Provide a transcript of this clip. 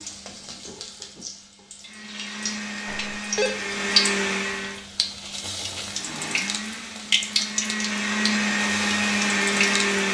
(no speech)